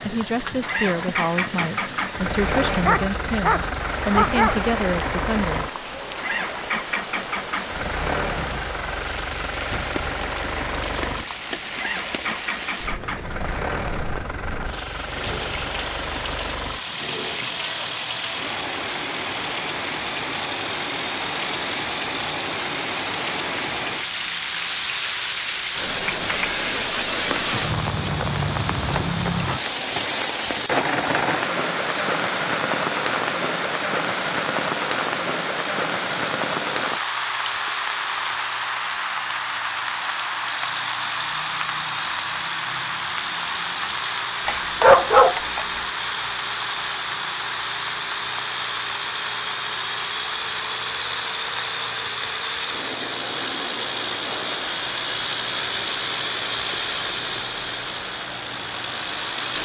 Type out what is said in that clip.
And he dressed his spear with all his might, and Sir Tristram against him, and they came together as the thunder.